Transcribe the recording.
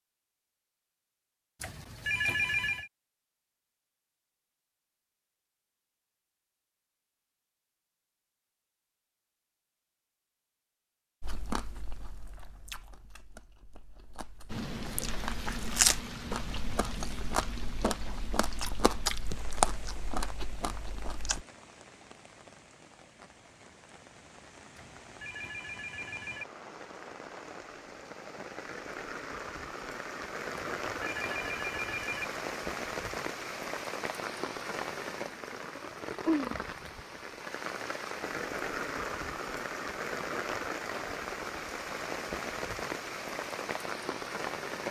(no speech)